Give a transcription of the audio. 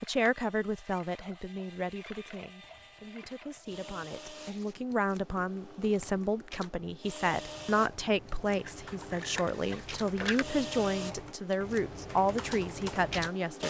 A chair covered with velvet had been made ready for the king, and he took his seat upon it, and looking round upon the assembled company, he said, "Not take place," he said shortly, "till the youth has joined to their roots all the trees he cut down yesterday."